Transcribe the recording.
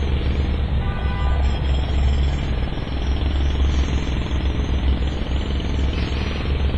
(no speech)